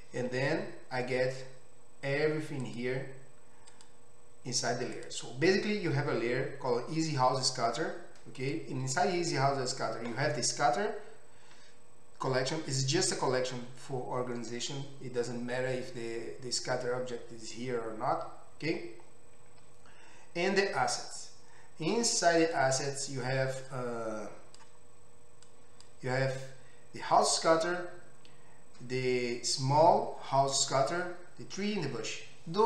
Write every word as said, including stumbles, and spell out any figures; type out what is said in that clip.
and then I get everything here inside the layer. So basically you have a layer called Easy House Scatter, okay? And inside Easy House Scatter you have the scatter collection. It's just a collection for organization. It doesn't matter if the, the scatter object is here or not, okay? And the assets. Inside the assets you have uh, you have the house scatter, the small house scatter, the tree in the bush.